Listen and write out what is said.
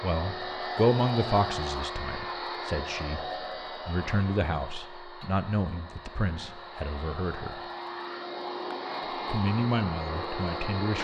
"Well, go among the foxes this time," said she, and returned to the house, not knowing that the prince had overheard her. Commending my mother to my tenderest